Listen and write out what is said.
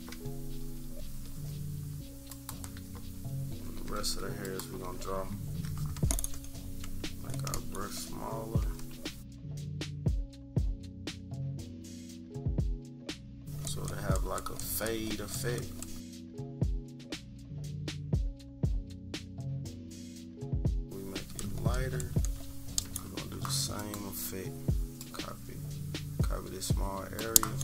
The rest of the hairs we're gonna draw. Make our brush smaller. So they have like a fade effect. We make it lighter. We're gonna do the same effect. Copy this small area.